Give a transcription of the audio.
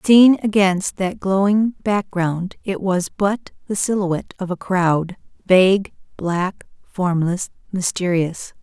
Seen against that glowing background, it was but the silhouette of a crowd, vague, black, formless, mysterious.